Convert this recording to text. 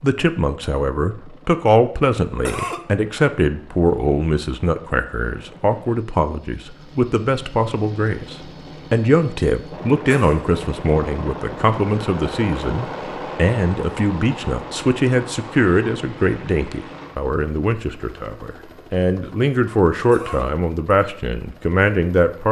The Chipmunks, however, took all pleasantly and accepted poor old Mrs. Nutcracker's awkward apologies with the best possible grace. And young Tip looked in on Christmas morning with the compliments of the season and a few beech nuts which he had secured as a great dainty in the Winchester Tower, and lingered for a short time on the bastion, commanding that part